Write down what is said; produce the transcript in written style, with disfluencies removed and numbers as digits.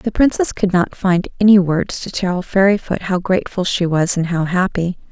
The princess could not find any words to tell Fairyfoot how grateful she was and how happy.